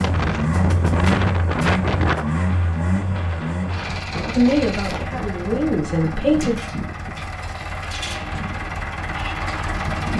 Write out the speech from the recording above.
To me about having wings and painted